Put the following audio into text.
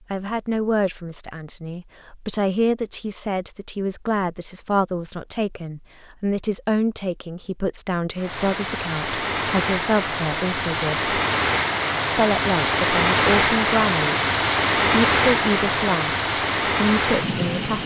I have had no word from Mr. Anthony, but I hear that he said that he was glad that his father was not taken, and that his own taking he puts down to his brother's account, as yourself, sir, also did. Fell at length upon his orphan granny, beautiful Edith Lamb, whom you took when you were Catholic.